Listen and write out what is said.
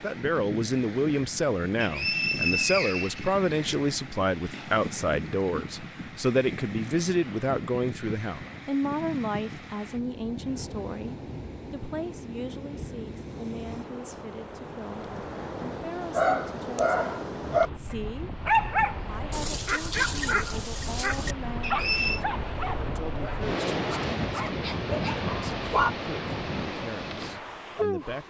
That barrel was in the Williams cellar now, and the cellar was providentially supplied with outside doors, so that it could be visited without going through the house. In modern life, as in the ancient story, the place usually seeks the man who is fitted to fill it. And Pharaoh said to Joseph, "See, I have appointed you over all the land of Egypt." He told encouraged him his task, and he made the process quick and careless. In the back